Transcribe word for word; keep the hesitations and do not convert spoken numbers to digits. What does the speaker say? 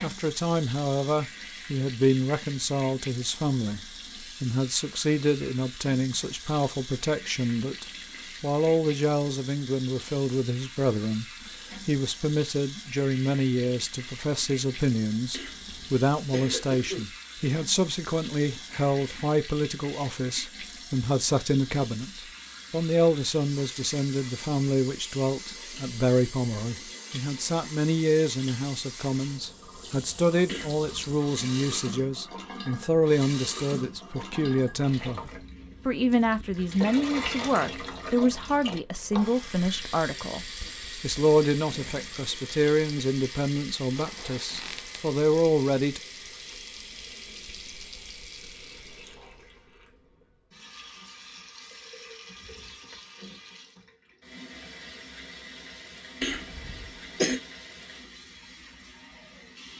After a time, however, he had been reconciled to his family, and had succeeded in obtaining such powerful protection that, while all the jails of England were filled with his brethren, he was permitted during many years to profess his opinions without molestation. He had subsequently held high political office and had sat in the cabinet. From the elder son was descended the family which dwelt at Berry Pomeroy. He had sat many years in the House of Commons, had studied all its rules and usages, and thoroughly understood its peculiar temper. For even after these many weeks of work, there was hardly a single finished article. This law did not affect Presbyterians, Independents, or Baptists, for they were all ready to